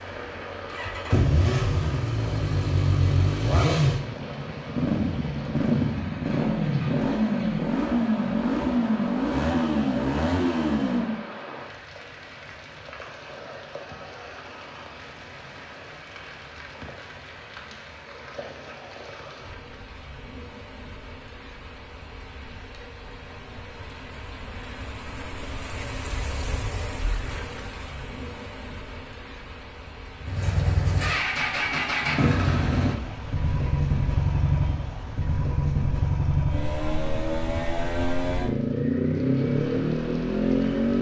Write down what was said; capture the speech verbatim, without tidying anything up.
(no speech)